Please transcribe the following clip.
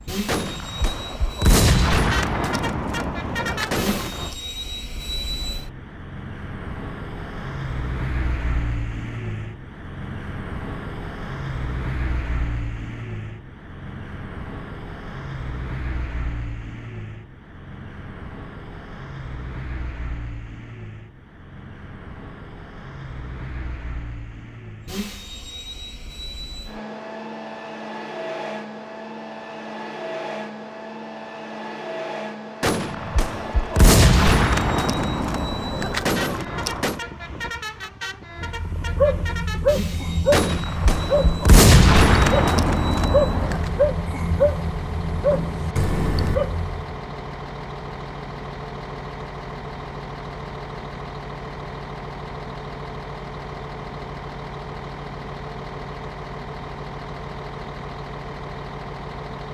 (no speech)